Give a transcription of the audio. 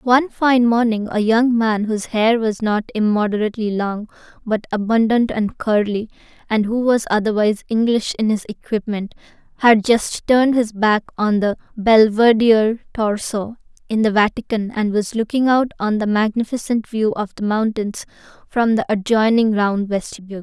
One fine morning, a young man whose hair was not immoderately long but abundant and curly, and who was otherwise English in his equipment, had just turned his back on the Belvedere Torso in the Vatican and was looking out on the magnificent view of the mountains from the adjoining round vestibule.